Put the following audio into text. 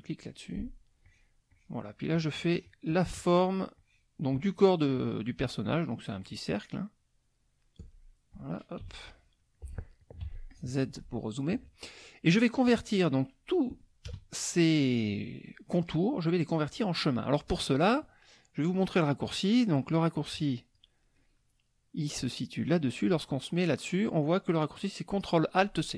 clique là-dessus. Voilà, puis là je fais la forme donc du corps du personnage, donc c'est un petit cercle. Hein. Voilà, hop. Z pour zoomer. Et je vais convertir donc tous ces contours, je vais les convertir en chemin. Alors pour cela, je vais vous montrer le raccourci. Donc le raccourci, il se situe là-dessus. Lorsqu'on se met là-dessus, on voit que le raccourci c'est CTRL-ALT-C.